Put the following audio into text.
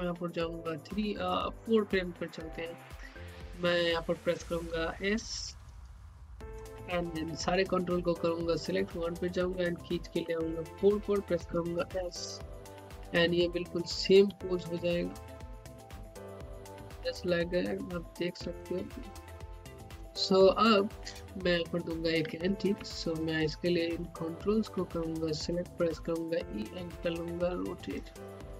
यहाँ पर जाऊँगा 4 फ्रेम पर चलते हैं। मैं यहाँ पर प्रेस करूँगा S एंड देन सारे कंट्रोल को करूँगा सिलेक्ट, 1 पे जाऊँगा एंड खींच के ले आऊँगा 4 पर, प्रेस करूँगा S एंड ये बिल्कुल सेम पोज हो जाएगा जस्ट लाइक दैट, आप देख सकते हो। सो अब मैं यहाँ पर दूंगा एक एंटिक। सो मैं इसके लिए इन कंट्रोल्स को करूँगा सिलेक्ट, प्रेस करूँगा E एंड कर लूँगा रोटेट।